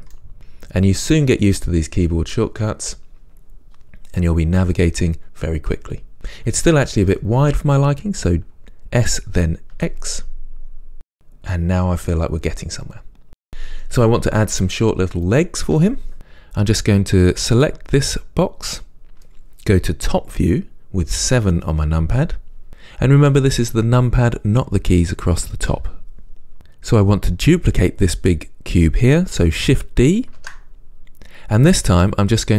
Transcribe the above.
And you soon get used to these keyboard shortcuts and you'll be navigating very quickly. It's still actually a bit wide for my liking, so S then X. And now I feel like we're getting somewhere. So I want to add some short little legs for him. I'm just going to select this box, go to top view with 7 on my numpad. And remember, this is the numpad, not the keys across the top. So I want to duplicate this big cube here, so Shift D. And this time I'm just going